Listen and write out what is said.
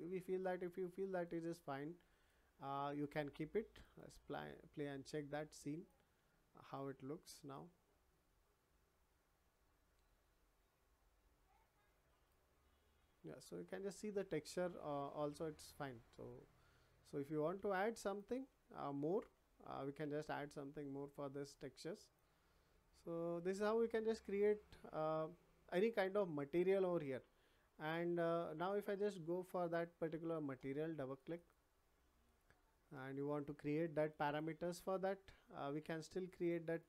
we feel that if you feel that it is fine, you can keep it. Let's play and check that scene, how it looks now. Yeah, so you can just see the texture also, it's fine. So if you want to add something more, we can just add something more for this textures. So this is how we can just create any kind of material over here. And now if I just go for that particular material, double click, and you want to create that parameters for that, we can still create that